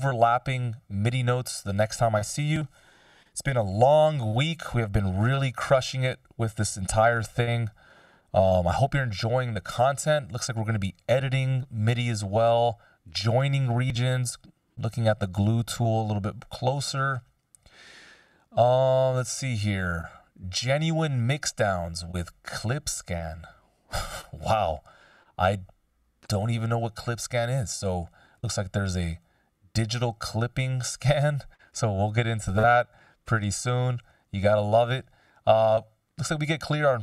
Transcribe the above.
overlapping MIDI notes the next time I see you. It's been a long week. We have been really crushing it with this entire thing. I hope you're enjoying the content. Looks like we're going to be editing MIDI as well, joining regions, looking at the glue tool a little bit closer. Let's see here. Genuine mixdowns with ClipScan. Wow. I don't even know what ClipScan is. So looks like there's a digital clipping scan. So we'll get into that pretty soon. You got to love it. Looks like we get clear on